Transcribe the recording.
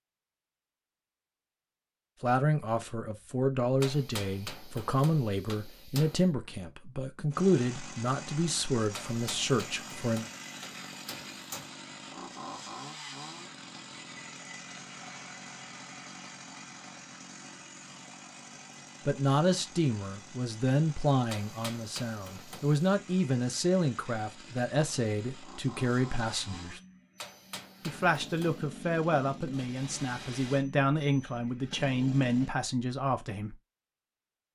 flattering offer of $4 a day for common labor in a timber camp, but concluded not to be swerved from the search for an But not a steamer was then plying on the Sound. There was not even a sailing craft that essayed to carry passengers. He flashed a look of farewell up at me and Snap as he went down the incline with the chained men passengers after him.